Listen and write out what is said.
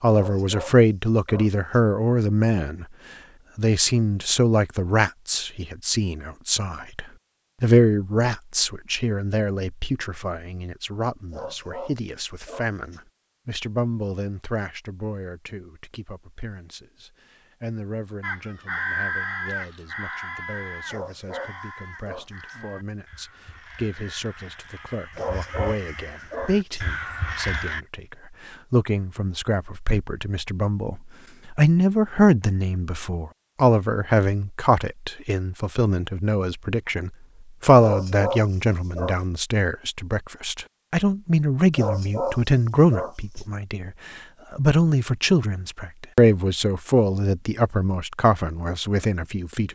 Oliver was afraid to look at either her or the man. They seemed so like the rats he had seen outside. The very rats which here and there lay putrefying in its rottenness were hideous with famine. Mr. Bumble then thrashed a boy or two to keep up appearances, and the reverend gentleman, having read as much of the burial service as could be compressed into 4 minutes, gave his surplice to the clerk and walked away again. "Bayton," said the undertaker, looking from the scrap of paper to Mr. Bumble, "I never heard the name before." Oliver, having caught it in fulfilment of Noah's prediction, followed that young gentleman down the stairs to breakfast. "I don't mean a regular mute to attend grown-up people, my dear, but only for children's practice." The grave was so full that the uppermost coffin was within a few feet